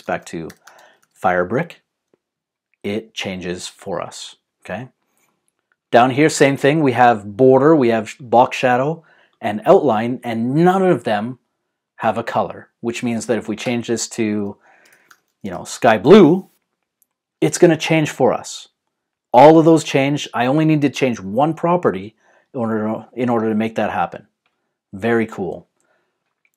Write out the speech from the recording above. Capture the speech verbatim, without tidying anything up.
back to Firebrick, it changes for us, okay? Down here, same thing. We have border, we have box shadow, and outline, and none of them have a color, which means that if we change this to, you know, sky blue, it's going to change for us. All of those change. I only need to change one property in order to, in order to make that happen. Very cool.